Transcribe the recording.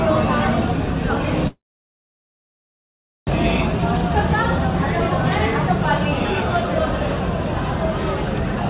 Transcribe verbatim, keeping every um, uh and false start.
(no speech)